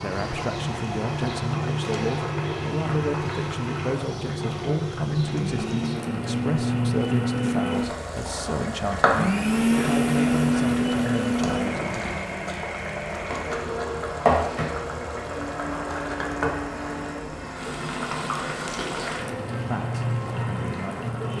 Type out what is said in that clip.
Their abstraction from the objects among which they live, rather their prediction that those objects have all come into existence in express subservience to fowls, has so enchanted me that I have made them the subject of many times.